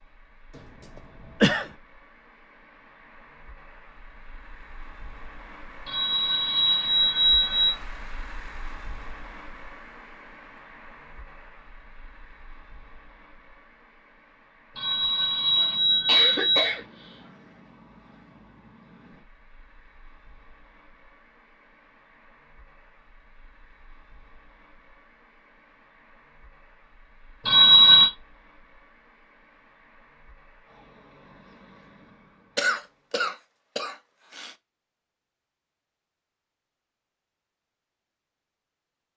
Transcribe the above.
(no speech)